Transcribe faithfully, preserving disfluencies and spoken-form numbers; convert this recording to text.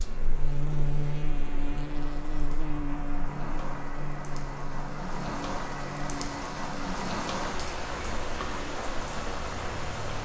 (no speech)